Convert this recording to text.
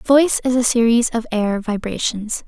Voice is a series of air vibrations.